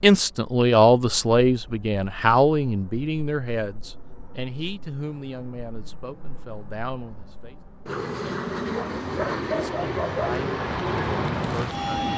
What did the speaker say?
Instantly all the slaves began howling and beating their heads, and he to whom the young man had spoken fell down with his face to the ground. This gave the light to the first turning